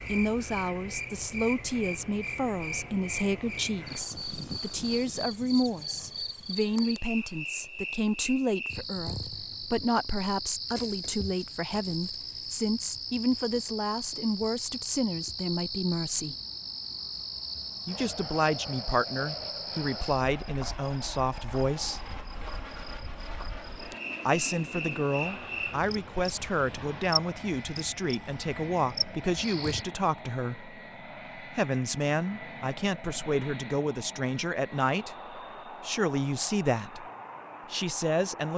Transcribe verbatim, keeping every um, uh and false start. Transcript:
In those hours the slow tears made furrows in his haggard cheeks, the tears of remorse, vain repentance, that came too late for earth, but not perhaps utterly too late for heaven, since even for this last and worst of sinners there might be mercy. "You just obliged me, partner," he replied in his own soft voice. "I send for the girl. I request her to go down with you to the street and take a walk, because you wish to talk to her. Heavens, man, I can't persuade her to go with a stranger at night. Surely you see that. She says, and